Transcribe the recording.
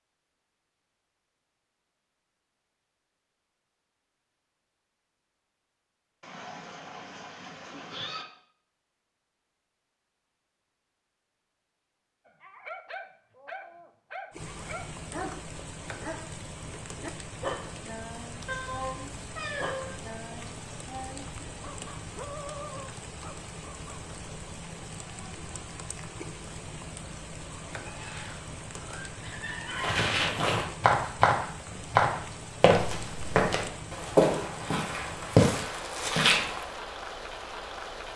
(no speech)